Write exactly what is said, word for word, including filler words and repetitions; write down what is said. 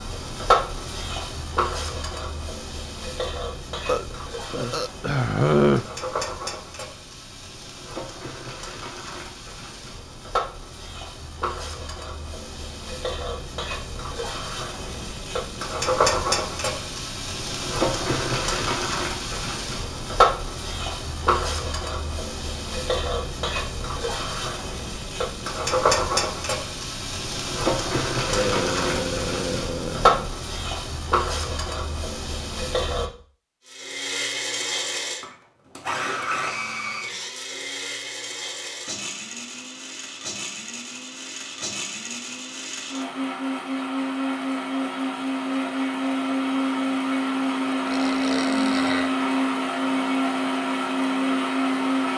(no speech)